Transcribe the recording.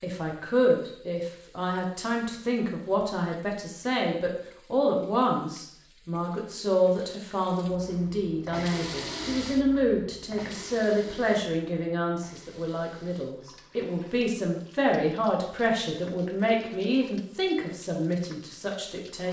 if I could, if I had time to think of what I had better say, but all at once Margaret saw that her father was indeed unable. He was in a mood to take a surly pleasure in giving answers that were like riddles. It would be some very hard pressure that would make me even think of submitting to such dictation.